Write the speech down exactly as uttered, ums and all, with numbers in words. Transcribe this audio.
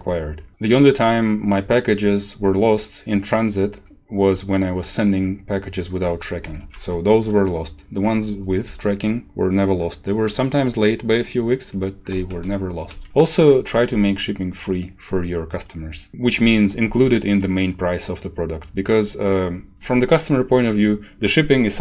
acquired. The only time my packages were lost in transit was when I was sending packages without tracking. So those were lost. The ones with tracking were never lost. They were sometimes late by a few weeks, but they were never lost. Also, try to make shipping free for your customers, which means include it in the main price of the product, because um, from the customer point of view, the shipping is